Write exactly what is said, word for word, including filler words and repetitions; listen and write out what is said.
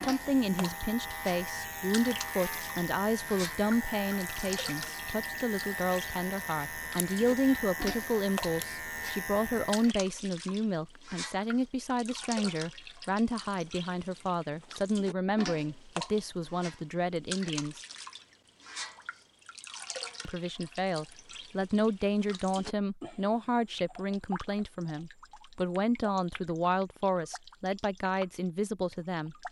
Something in his pinched face, wounded foot, and eyes full of dumb pain and patience touched the little girl's tender heart, and yielding to a pitiful impulse, she brought her own basin of new milk and, setting it beside the stranger, ran to hide behind her father, suddenly remembering that this was one of the dreaded Indians. Provision failed. Let no danger daunt him, no hardship wring complaint from him, but went on through the wild forest, led by guides invisible to them,